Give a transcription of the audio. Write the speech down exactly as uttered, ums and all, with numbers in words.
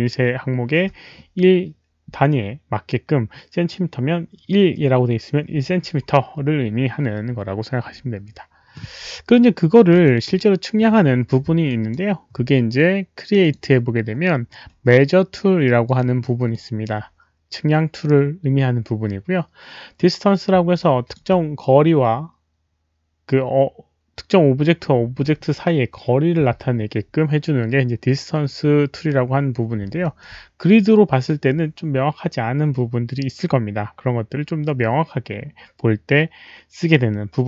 세 항목의 일 단위에 맞게끔 센티미터면 일이라고 되어 있으면 일 센티미터를 의미하는 거라고 생각하시면 됩니다. 그런데 그거를 실제로 측량하는 부분이 있는데요. 그게 이제 크리에이트 해보게 되면 measure tool이라고 하는 부분이 있습니다. 측량 툴을 의미하는 부분이고요. distance라고 해서 특정 거리와 그 어, 특정 오브젝트와 오브젝트 사이의 거리를 나타내게끔 해주는 게 이제 distance 툴이라고 하는 부분인데요. 그리드로 봤을 때는 좀 명확하지 않은 부분들이 있을 겁니다. 그런 것들을 좀 더 명확하게 볼 때 쓰게 되는 부분.